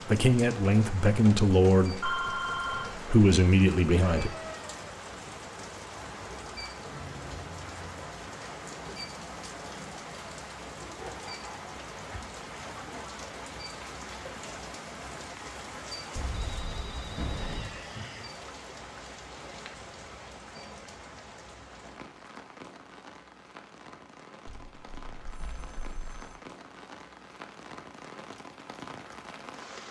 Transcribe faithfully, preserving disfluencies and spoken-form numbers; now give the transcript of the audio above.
The king at length beckoned to Lord, who was immediately behind him.